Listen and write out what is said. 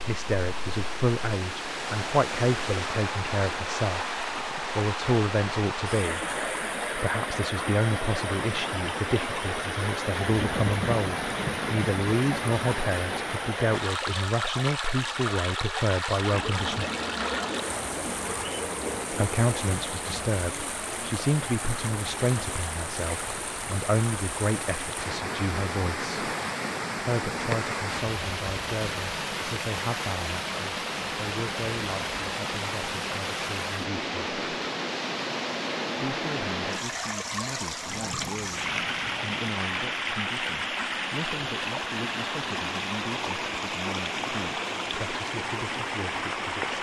Miss Derrick was of full age and quite capable of taking care of herself, or at all events ought to be. Perhaps this was the only possible issue of the difficulties in which they had all become involved. Neither Louise nor her parents could be dealt with in the rational, peaceful way preferred by well-conditioned. Her countenance was disturbed. She seemed to be putting a restraint upon herself, and only with great effort to subdue her voice. Herbert tried to console him by observing that if they had found an accident, they would very likely have been adopted by the children equal. He assured him that this was modest and worthy, and in a wet condition, nothing but absolute necessity had induced us to deny it. That is what the bishop wished it to